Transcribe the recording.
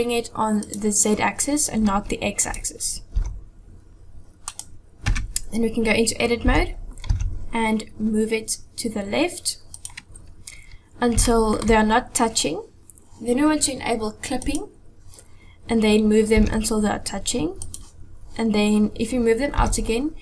it on the Z-axis and not the X-axis. Then we can go into edit mode and move it to the left until they are not touching. Then we want to enable clipping and then move them until they are touching. And then if you move them out again,